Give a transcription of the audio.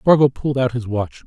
Fargo pulled out his watch.